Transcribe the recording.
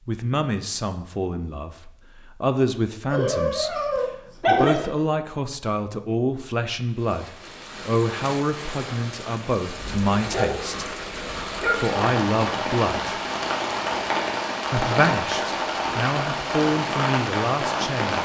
With mummies some fall in love, others with phantoms. Both alike hostile to all flesh and blood. Oh, how repugnant are both to my taste, for I love blood. Hath vanished, now hath fallen from me the last chain